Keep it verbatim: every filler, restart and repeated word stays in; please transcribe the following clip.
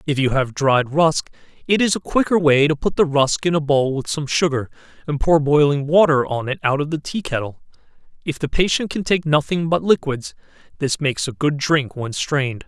If you have dried rusk, it is a quicker way to put the rusk in a bowl with some sugar and pour boiling water on it out of the tea kettle. If the patient can take nothing but liquids, this makes a good drink when strained.